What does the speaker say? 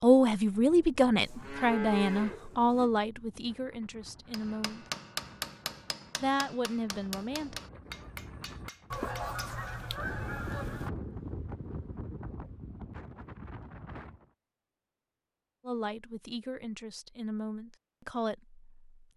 Oh, have you really begun it? Cried Diana, all alight with eager interest in a moment. That wouldn't have been romantic. Alight with eager interest in a moment. Call it